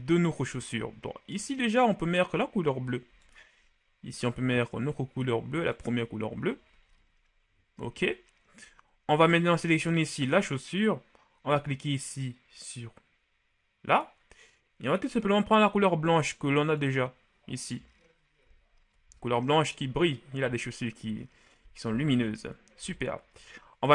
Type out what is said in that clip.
de notre chaussure. Donc ici déjà on peut mettre la couleur bleue. Ici on peut mettre notre couleur bleue, la première couleur bleue. Ok. On va maintenant sélectionner ici la chaussure. On va cliquer ici sur là. Et on va tout simplement prendre la couleur blanche que l'on a déjà ici. Couleur blanche qui brille. Il a des chaussures qui sont lumineuses. Super.